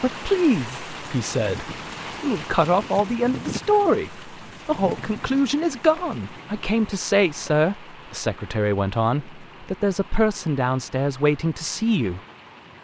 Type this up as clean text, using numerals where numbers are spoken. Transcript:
But please, he said, you've cut off all the end of the story. The whole conclusion is gone. I came to say, sir, the secretary went on, that there's a person downstairs waiting to see you.